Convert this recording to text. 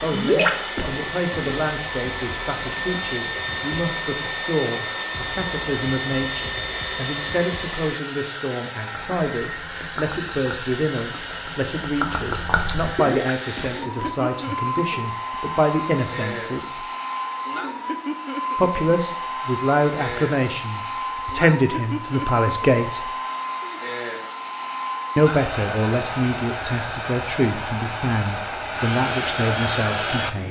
Oh yeah, in replace of a landscape with static features, we must restore the cataclysm of nature, and instead of supposing this storm outside us, let it burst within us, let it reach us, not by the outer senses of sight and condition, but by the inner senses. Populace, with loud acclamations, attended him to the palace gate. No better or less immediate test of their truth can be found than that which they themselves contain.